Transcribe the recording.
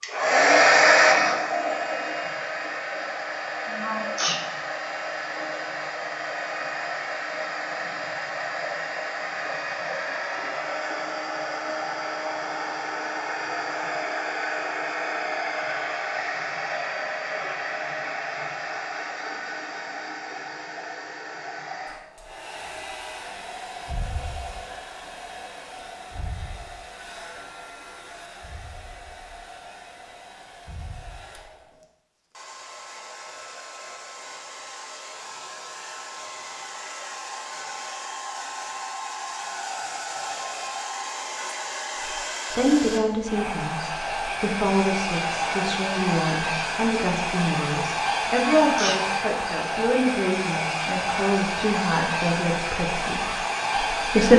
Then he began to say things, the fall of sticks, the swirling water, and the gasping waves. Everyone felt hurt, blowing great noise, and cold too hard for their prickly.